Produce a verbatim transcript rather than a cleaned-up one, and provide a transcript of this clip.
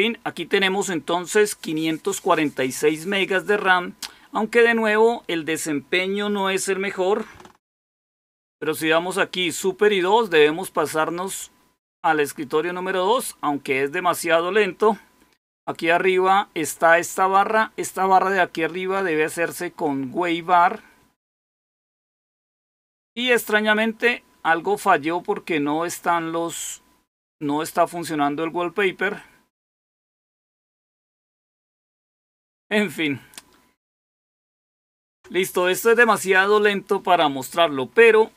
Aquí tenemos entonces quinientos cuarenta y seis megas de RAM, aunque de nuevo el desempeño no es el mejor. Pero si damos aquí Super i dos, debemos pasarnos al escritorio número dos, aunque es demasiado lento. Aquí arriba está esta barra, esta barra de aquí arriba debe hacerse con Waybar. Y extrañamente algo falló porque no están los, no está funcionando el wallpaper. En fin. Listo, esto es demasiado lento para mostrarlo, pero